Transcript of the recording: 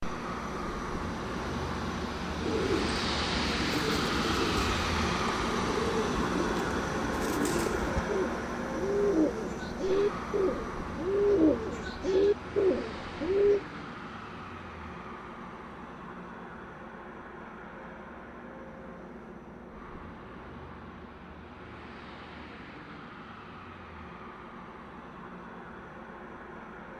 (no speech)